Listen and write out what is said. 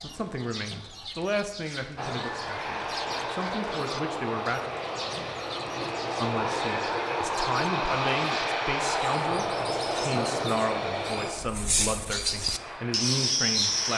But something remained. The last thing that contributed to special. Something towards which they were rapid. Unless it's time and Pandane, this base scoundrel, Kane snarled and his voice suddenly bloodthirsty, and his lean frame flat.